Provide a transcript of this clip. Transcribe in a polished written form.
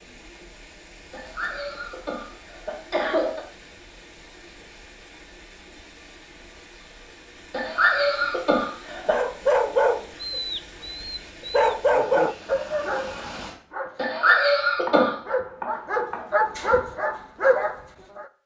(no speech)